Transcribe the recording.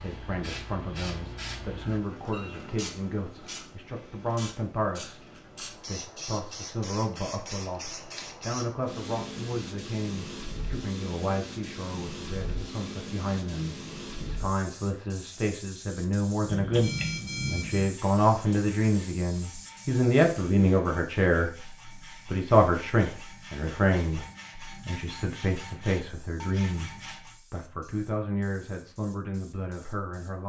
They sprang to the front of those, the dismembered quarters of pigs and goats. They struck the bronze Cantaris. They tossed the silver Oba up aloft. Down a cleft of rock and woods they came, trooping to a wide seashore with the red of the sunset behind them. These fine, solicitous faces had been no more than a glimpse, and she had gone off into the dreams again. He was in the act of leaning over her chair, but he saw her shrink and refrained, and she stood face to face with her dream, that for 2,000 years had slumbered in the blood of her and her